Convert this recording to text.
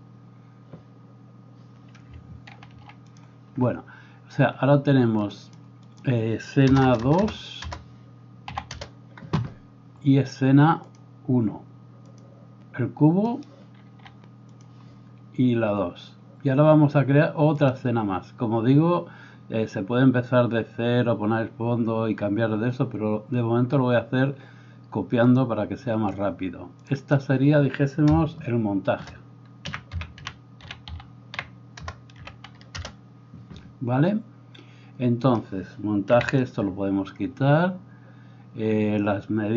Bueno, o sea, ahora tenemos escena 2 y escena 1. El cubo y la 2. Y ahora vamos a crear otra escena más. Como digo, se puede empezar de cero, poner el fondo y cambiar de eso, pero de momento lo voy a hacer copiando para que sea más rápido. Esta sería, dijésemos, el montaje. ¿Vale? Entonces, montaje, esto lo podemos quitar. Las medidas.